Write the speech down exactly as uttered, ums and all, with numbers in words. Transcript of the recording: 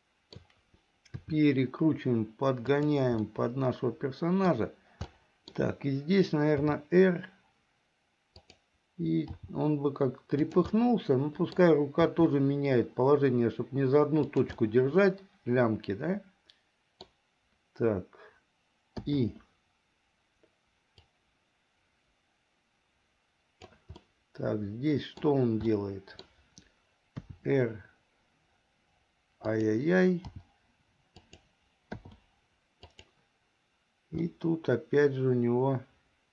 перекручиваем, подгоняем под нашего персонажа. Так, и здесь, наверное, R. И он бы как трепыхнулся. Ну, пускай рука тоже меняет положение, чтобы не за одну точку держать лямки, да? Так. И. Так, здесь что он делает? R. Ай-яй-яй. И тут опять же у него